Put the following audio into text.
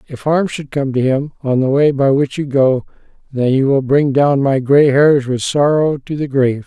If harm should come to him on the way by which you go, then you will bring down my gray hairs with sorrow to the grave.